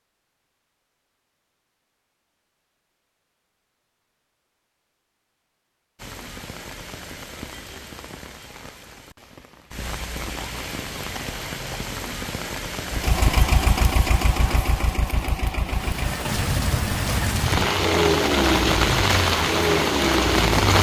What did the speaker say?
(no speech)